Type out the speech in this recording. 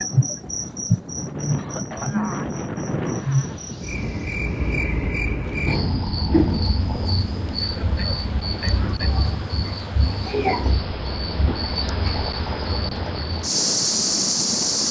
(no speech)